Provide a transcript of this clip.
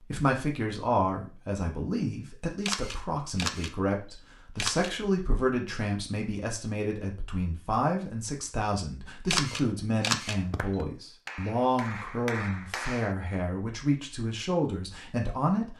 If my figures are, as I believe, at least approximately correct, the sexually perverted tramps may be estimated at between 5,000 and 6,000. This includes men and boys. Long, curling, fair hair which reached to his shoulders, and on it